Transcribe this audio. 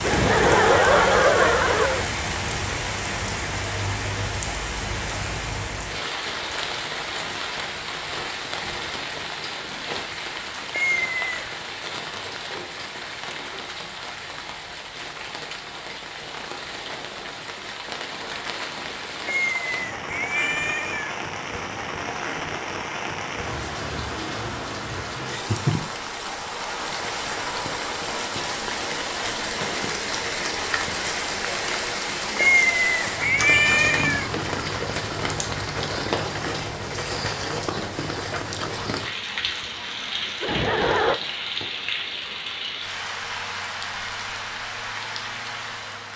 (no speech)